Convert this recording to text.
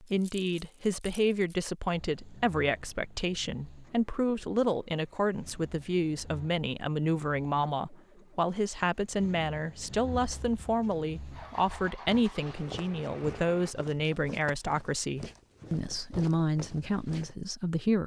Indeed, his behavior disappointed every expectation and proved little in accordance with the views of many a maneuvering mama, while his habits and manner, still less than formally, offered anything congenial with those of the neighboring aristocracy. In the minds and countenances of the hearers.